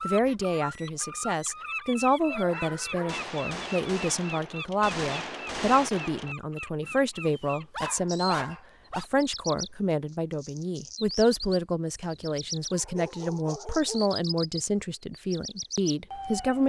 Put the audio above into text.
The very day after his success, Gonzalo heard that a Spanish corps, lately disembarked in Calabria, had also beaten, on the 21st of April, at Seminara, a French corps commanded by d'Aubigny. With those political miscalculations was connected a more personal and more disinterested feeling. Indeed, his government